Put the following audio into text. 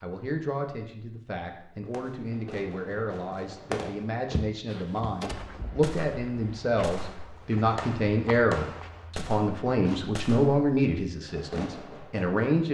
I will here draw attention to the fact, in order to indicate where error lies, that the imagination of the mind, looked at in themselves, do not contain error. Upon the flames, which no longer needed his assistance, and a range